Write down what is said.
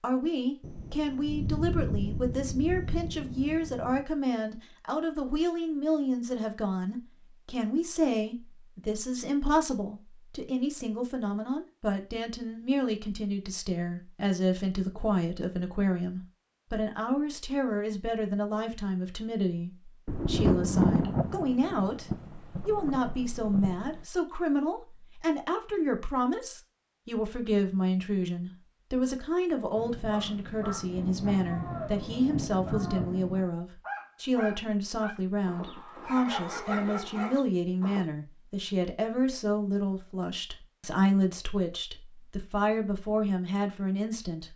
Can we deliberately, with this mere pinch of years at our command out of the wheeling millions that have gone, can we say, this is impossible, to any single phenomenon?" But Danton merely continued to stare, as if into the quiet of an aquarium. "But an hour's terror is better than a lifetime of timidity," Sheila sighed. "Going out? You will not be so mad, so criminal? And after your promise?" "You will forgive my intrusion." There was a kind of old-fashioned courtesy in his manner that he himself was dimly aware of. Sheila turned softly round, conscious in a most humiliating manner that she had ever so little flushed. His eyelids twitched. The fire before him had for an instant